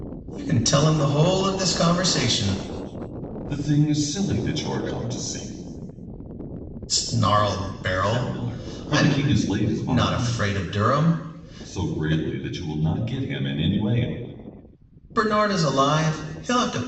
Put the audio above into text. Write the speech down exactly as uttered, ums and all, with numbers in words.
You can tell him the whole of this conversation. The thing is silly that you are come to see. Snarled Barrel. I'm king is late as not afraid of Durham. So greatly that you will not get him in any way. Bernard is alive. He'll have to